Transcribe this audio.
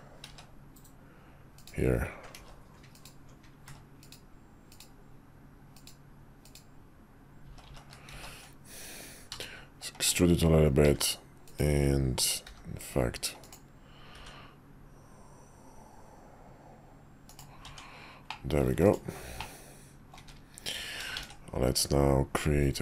here. Let's extrude it a little bit, and in fact, there we go. Let's now create